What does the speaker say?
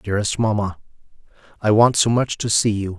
Dearest Mama, I want so much to see you.